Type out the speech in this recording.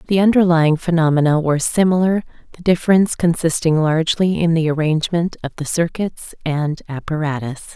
The underlying phenomena were similar, the difference consisting largely in the arrangement of the circuits and apparatus.